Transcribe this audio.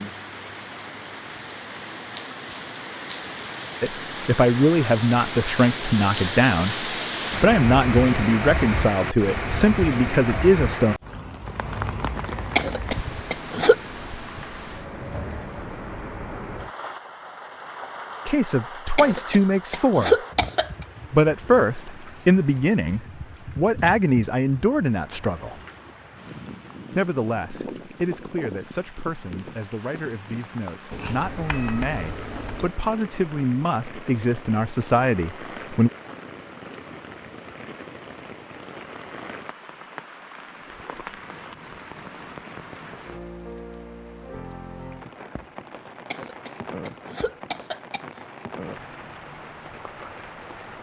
if I really have not the strength to knock it down, but I am not going to be reconciled to it simply because it is a stone. Case of twice 2 makes 4. But at first, in the beginning, what agonies I endured in that struggle. Nevertheless, it is clear that such persons as the writer of these notes not only may, but positively must exist in our society.